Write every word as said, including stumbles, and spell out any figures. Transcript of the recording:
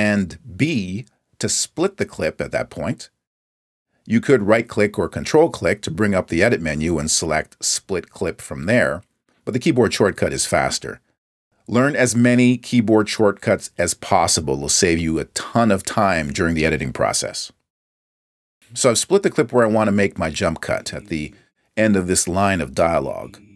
and B to split the clip at that point. You could right-click or control-click to bring up the edit menu and select Split Clip from there, but the keyboard shortcut is faster. Learn as many keyboard shortcuts as possible. It will save you a ton of time during the editing process. So I've split the clip where I want to make my jump cut at the end of this line of dialogue.